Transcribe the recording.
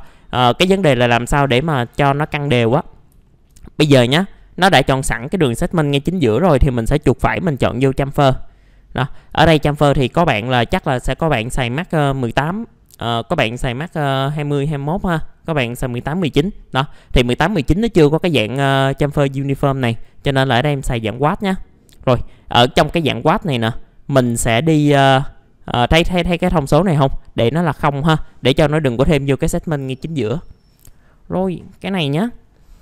cái vấn đề là làm sao để mà cho nó căng đều á. Bây giờ nhá, nó đã chọn sẵn cái đường segment ngay chính giữa rồi, thì mình sẽ chuột phải mình chọn vô chamfer. Đó, ở đây chamfer thì có bạn là chắc là sẽ có bạn xài Mac 18, có bạn xài Mac 20, 21 ha, có bạn xài 18, 19. Đó, thì 18, 19 nó chưa có cái dạng chamfer uniform này, cho nên là ở đây em xài dạng watt nhá. Rồi, ở trong cái dạng watt này nè, mình sẽ đi thấy cái thông số này không? Để nó là 0 ha, để cho nó đừng có thêm vô cái segment ngay chính giữa. Rồi, cái này nhá.